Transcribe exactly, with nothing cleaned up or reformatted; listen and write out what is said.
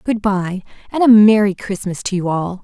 Goodbye, and a Merry Christmas to you all.